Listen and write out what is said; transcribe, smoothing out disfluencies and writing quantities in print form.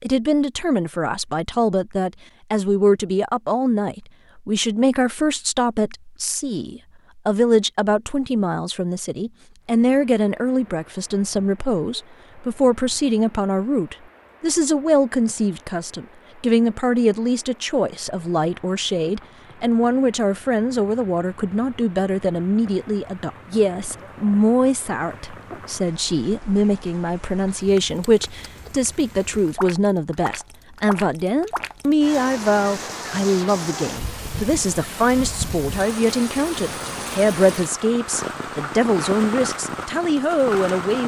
It had been determined for us by Talbot that, as we were to be up all night, we should make our first stop at C, a village about 20 miles from the city, and there get an early breakfast and some repose, before proceeding upon our route. This is a well-conceived custom, giving the party at least a choice of light or shade, and one which our friends over the water could not do better than immediately adopt. "Yes, moisart," said she, mimicking my pronunciation, which, to speak the truth, was none of the best. "And what then? Me, I vow, I love the game, for this is the finest sport I have yet encountered. Hairbreadth escapes, the devil's own risks, tally-ho, and away